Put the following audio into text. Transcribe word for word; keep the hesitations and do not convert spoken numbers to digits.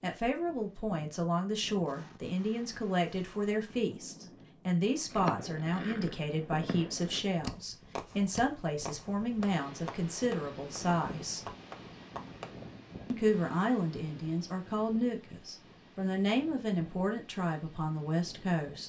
At favorable points along the shore the Indians collected for their feasts, and these spots are now indicated by heaps of shells, in some places forming mounds of considerable size. Vancouver Island Indians are called Nootkas, from the name of an important tribe upon the west coast.